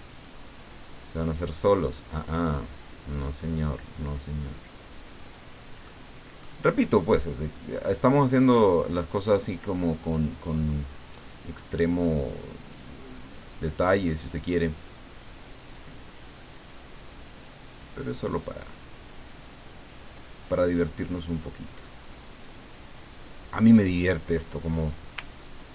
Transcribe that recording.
Se van a hacer solos. No señor, no señor. Repito, pues, estamos haciendo las cosas así como con extremo detalle, si usted quiere. Pero es solo para divertirnos un poquito. A mí me divierte esto, como